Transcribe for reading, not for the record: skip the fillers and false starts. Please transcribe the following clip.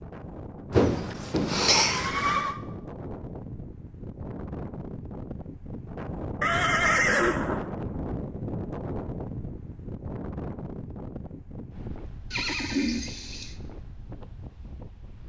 (no speech)